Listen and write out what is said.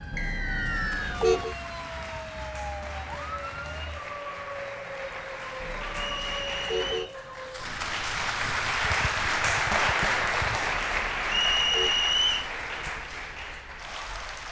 (no speech)